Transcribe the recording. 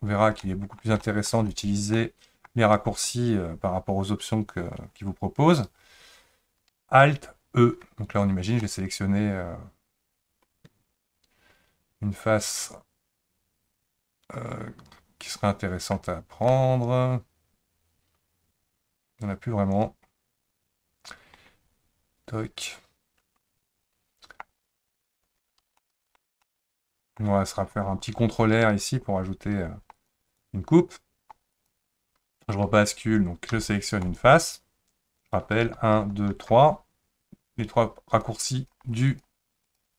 On verra qu'il est beaucoup plus intéressant d'utiliser les raccourcis par rapport aux options qu'il vous propose. Alt E. Donc là, on imagine, je vais sélectionner une face qui serait intéressante à prendre. Il n'y en a plus vraiment. Toc. On va se faire un petit contrôleur ici pour ajouter une coupe. Je rebascule, donc je sélectionne une face. Je rappelle 1, 2, 3. Les 3 raccourcis du